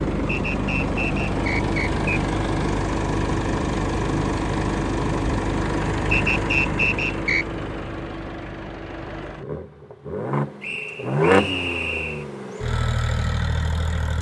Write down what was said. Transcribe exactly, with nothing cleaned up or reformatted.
(no speech)